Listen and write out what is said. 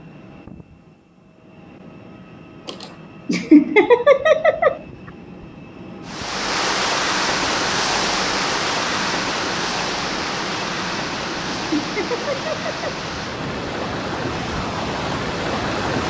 (no speech)